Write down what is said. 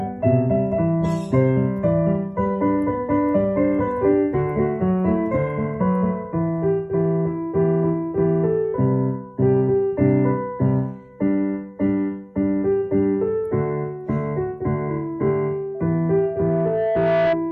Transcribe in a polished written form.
(no speech)